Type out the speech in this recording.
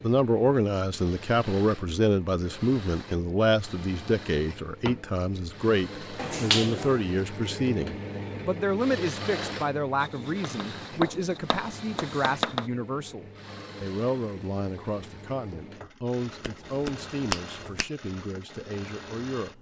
The number organized and the capital represented by this movement in the last of these decades are 8 times as great as in the 30 years preceding. But their limit is fixed by their lack of reason, which is a capacity to grasp the universal. A railroad line across the continent owns its own steamers for shipping goods to Asia or Europe.